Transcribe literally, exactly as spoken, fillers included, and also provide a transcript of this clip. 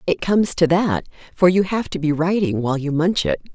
It comes to that, for you have to be writing while you munch it.